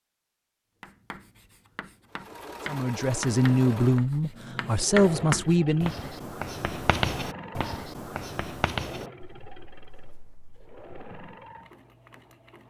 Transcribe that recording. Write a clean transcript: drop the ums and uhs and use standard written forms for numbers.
Summer dresses in new bloom, ourselves must we beneath.